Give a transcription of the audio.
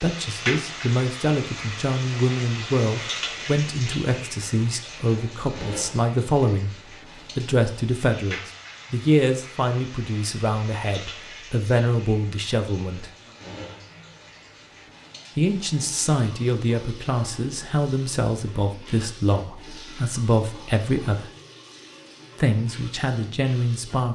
Duchesses, the most delicate and charming women in the world, went into ecstasies over couples like the following. Addressed to the Federates. The years finally produce around the head a venerable dishevelment. The ancient society of the upper classes held themselves above this law, as above every other. Things which had a genuine spark